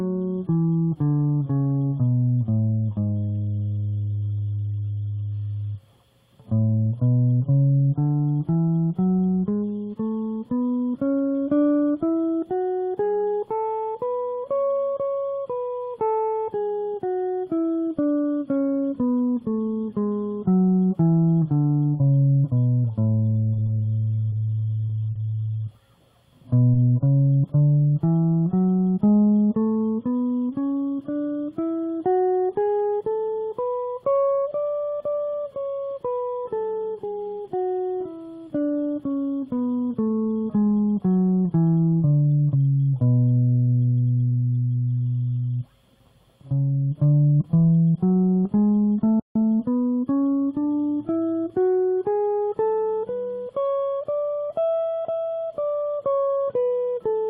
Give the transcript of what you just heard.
(no speech)